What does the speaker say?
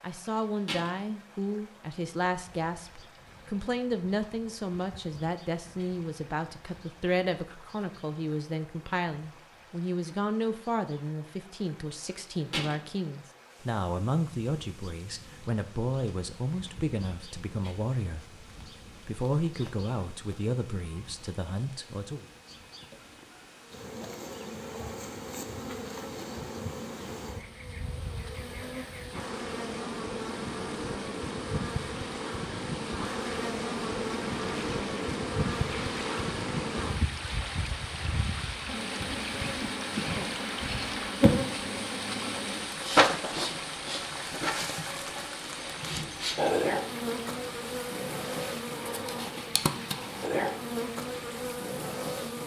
I saw one die who, at his last gasp, complained of nothing so much as that destiny was about to cut the thread of a chronicle he was then compiling, when he was gone no farther than the 15th or 16th of our kings. Now, among the Ojibways, when a boy was almost big enough to become a warrior, before he could go out with the other braves to the hunt or to